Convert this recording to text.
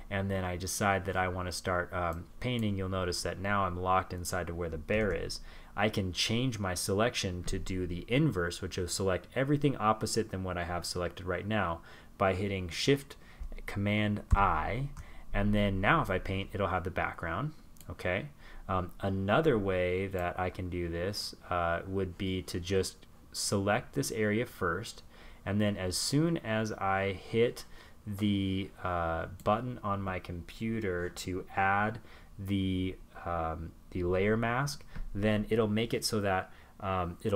and then I decide that I want to start painting, you'll notice that now I'm locked inside to where the bear is. I can change my selection to do the inverse, which will select everything opposite than what I have selected right now by hitting Shift Command I, and then now if I paint, it'll have the background. Okay. Another way that I can do this would be to just select this area first, and then as soon as I hit the button on my computer to add the layer mask, then it'll make it so that it'll